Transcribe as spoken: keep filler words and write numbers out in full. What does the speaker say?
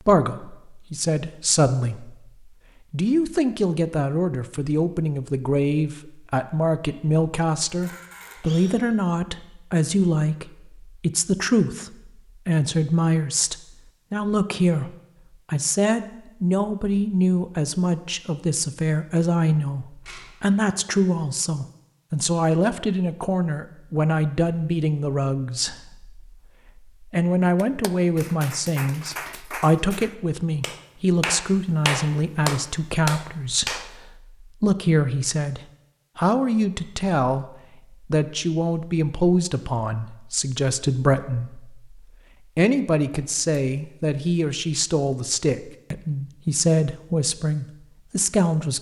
"Bargo," he said suddenly, "do you think you'll get that order for the opening of the grave at Market Milcaster?" "Believe it or not, as you like. It's the truth," answered Myers. "Now look here. I said nobody knew as much of this affair as I know, and that's true also. And so I left it in a corner when I'd done beating the rugs. And when I went away with my things, I took it with me." He looked scrutinizingly at his two captors. "Look here," he said. "How are you to tell that you won't be imposed upon?" suggested Breton. "Anybody could say that he or she stole the stick," he said, whispering. "The scoundrel's